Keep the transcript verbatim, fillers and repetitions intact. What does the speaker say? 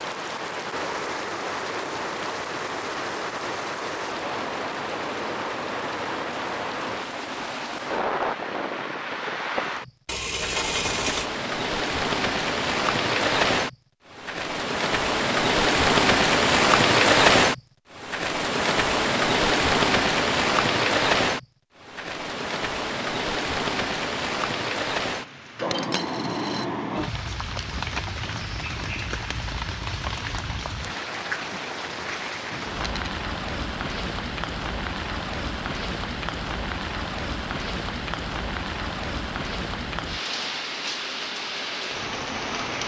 (no speech)